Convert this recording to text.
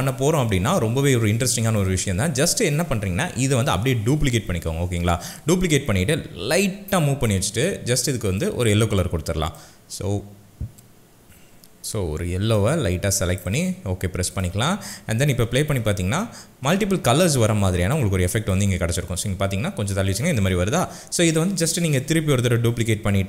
பண்ண போகிறோம் அப்படின்னா ரொம்பவே ஒரு இன்ட்ரெஸ்டிங்கான ஒரு விஷயம் தான். ஜஸ்ட் என்ன பண்ணுறீங்கன்னா இதை வந்து அப்படியே டூப்ளிகேட் பண்ணிக்கோங்க. ஓகேங்களா, டூப்ளிகேட் பண்ணிவிட்டு லைட்டாக மூவ் பண்ணி வச்சுட்டு ஜஸ்ட் இதுக்கு வந்து ஒரு எல்லோ கலர் கொடுத்துடலாம். ஸோ ஒரு எல்லோவை லைட்டாக செலக்ட் பண்ணி ஓகே ப்ரெஸ் பண்ணிக்கலாம். அண்ட் தென் இப்போ ப்ளே பண்ணி பார்த்தீங்கன்னா மல்டிபிள் கலர்ஸ் வர மாதிரியான உங்களுக்கு ஒரு எஃபெக்ட் வந்து இங்கே கிடச்சிருக்கும். ஸோ இங்கே பார்த்தீங்கன்னா கொஞ்சம் தள்ளி வச்சுங்க இந்த மாதிரி வருதா. ஸோ இதை வந்து ஜஸ்ட் நீங்கள் திருப்பி ஒரு தடவை டூப்ளிகேட் பண்ணிவிட்டு